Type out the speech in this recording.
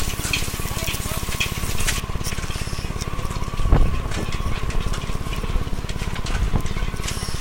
(no speech)